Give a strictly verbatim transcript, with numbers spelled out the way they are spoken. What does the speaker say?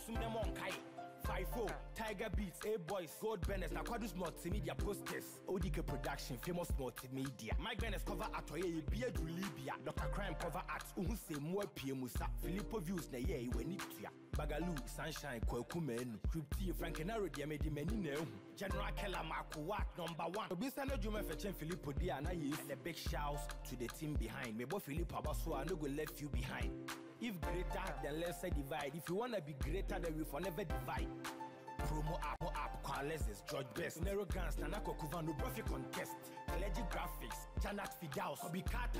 Some them on Kai. Fifo, Tiger Beats, A-Boys, Gold Bennett, Aquadus Multimedia Posters, O D K Production, Famous Multimedia. Mike Bennett cover art, Oye, Bia Julibia, Doctor Crime cover art, Unse Mwa Piemusa, Filippo Views, na ye, Wenitria. Bagaloo, Sunshine, Kokumen, Crypti, Frankenaro, Diamedi Menino, General Keller Marco Watt, number one. Obisano Juma Fetchen Filippo Diana, and a big shouts to the team behind. Me, both Filippo Abasua, no go left you behind. If greater, then lesser divide. If you wanna be greater, then we forever divide. Promo app, app, Carles's, George Best, Nero Guns, Nanako Kuvan, no profit contest. Allergic graphics, Janat Fidaus, Kobi Carter,